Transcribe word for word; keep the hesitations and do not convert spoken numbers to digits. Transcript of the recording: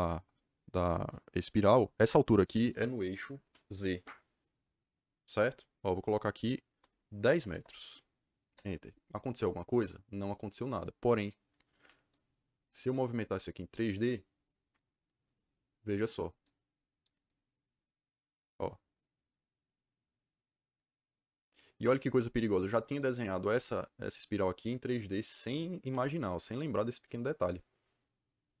da espiral, essa altura aqui é no eixo Z, certo? Ó, vou colocar aqui dez metros. Enter. Aconteceu alguma coisa? Não aconteceu nada. Porém, se eu movimentar isso aqui em três D, veja só. Ó. E olha que coisa perigosa. Eu já tinha desenhado essa, essa espiral aqui em três D sem imaginar, sem lembrar desse pequeno detalhe.